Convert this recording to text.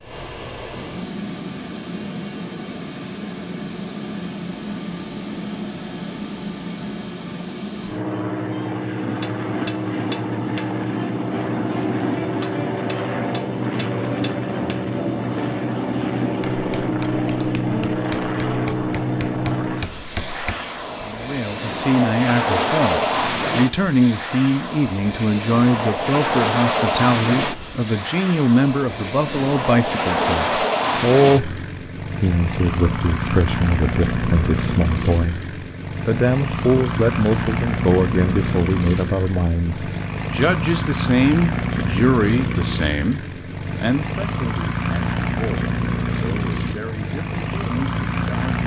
Seen Niagara Falls, returning the same evening to enjoy the proffered hospitality of a genial member of the Buffalo Bicycle Club. "Oh," he answered with the expression of a disappointed small boy, "the damn fools let most of them go again before we made up our minds." Judge is the same, jury the same, and spectators as a whole. There was very different feelings in regard